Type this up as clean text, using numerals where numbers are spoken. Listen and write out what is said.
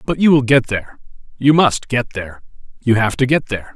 But you will get there. You must get there. You have to get there.